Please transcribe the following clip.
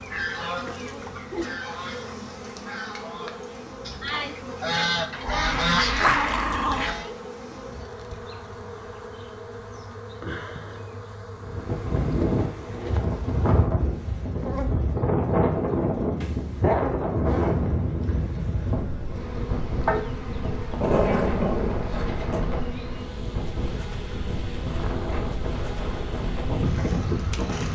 (no speech)